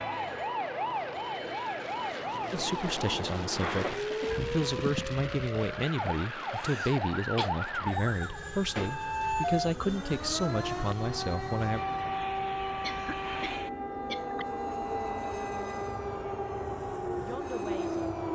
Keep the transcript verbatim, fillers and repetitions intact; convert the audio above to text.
He's superstitious on the subject, and feels averse to my giving away anybody until baby is old enough to be married. Firstly, because I couldn't take so much upon myself when I have...